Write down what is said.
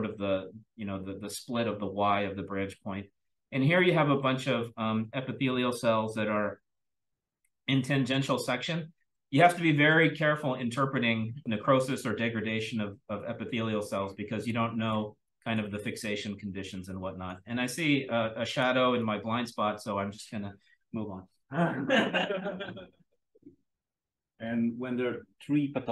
of the split of the Y of the branch point. And here you have a bunch of epithelial cells that are in tangential section. You have to be very careful interpreting necrosis or degradation of epithelial cells because you don't know kind of the fixation conditions and whatnot. And I see a shadow in my blind spot, so I'm just gonna move on. And when there are 3 pathologies,